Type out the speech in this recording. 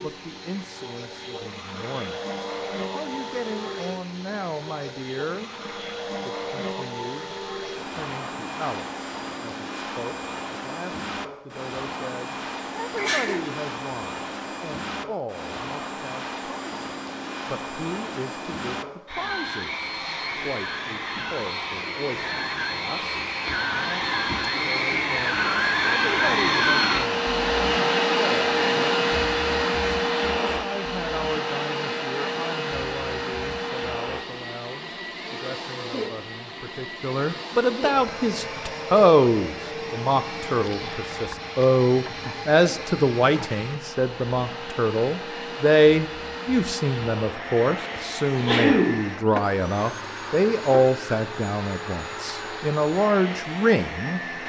but the insolence of ignorance. How are you getting on now, my dear?" it continued, turning to Alice as it spoke. At last the Dodo said, "Everybody has won, and all must have prizes. But who is to give the prizes?" "Quite a chorus of voices asked. At last the Dodo said, "Everybody has won, and all must have prizes." "Wish I had our Dinah here, I know I do," said Alice aloud, addressing nobody in particular. "But about his toes?" the Mock Turtle persisted. "Oh, as to the whiting," said the Mock Turtle, "you've seen them, of course, soon make you dry enough." They all sat down at once, in a large ring